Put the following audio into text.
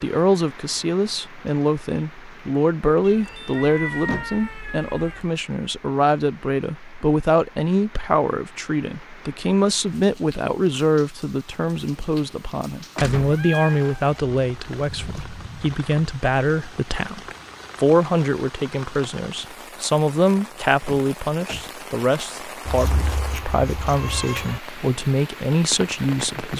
the Earls of Cassilis and Lothian, Lord Burleigh, the Laird of Littleton, and other commissioners arrived at Breda, but without any power of treating. The king must submit without reserve to the terms imposed upon him. Having led the army without delay to Wexford, he began to batter the town. 400 were taken prisoners, some of them capitally punished, the rest pardoned. Private conversation, or to make any such use of his